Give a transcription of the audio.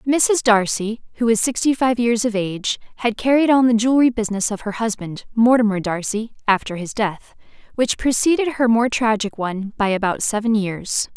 Mrs. Darcy, who was 65 years of age, had carried on the jewelry business of her husband, Mortimer Darcy, after his death, which preceded her more tragic one by about 7 years.